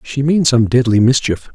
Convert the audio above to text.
She means some deadly mischief.